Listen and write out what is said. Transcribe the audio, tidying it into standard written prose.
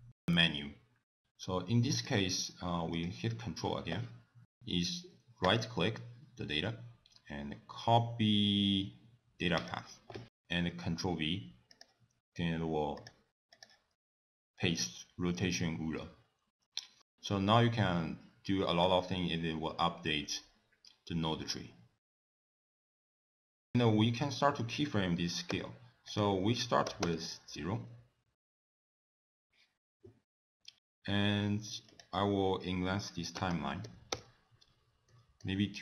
the menu. So in this case, we hit Control again, is right click the data and copy data path and Control V, then it will paste rotation ruler. So now you can do a lot of things and it will update the node tree. And we can start to keyframe this scale. So we start with 0. And I will enhance this timeline, maybe